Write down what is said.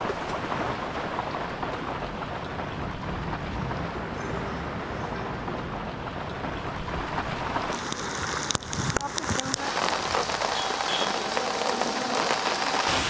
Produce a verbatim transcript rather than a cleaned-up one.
(no speech)